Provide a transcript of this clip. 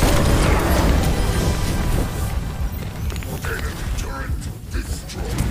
(no speech)